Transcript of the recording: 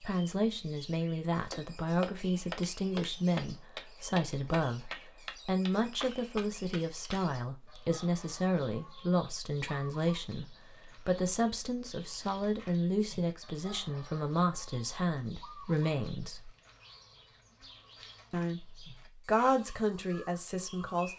Translation is mainly that of the biographies of distinguished men cited above, and much of the felicity of style is necessarily lost in translation, but the substance of solid and lucid exposition from a master's hand remains. God's country, as Sisson calls